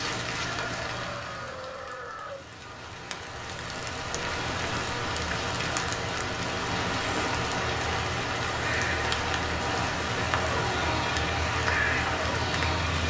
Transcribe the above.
(no speech)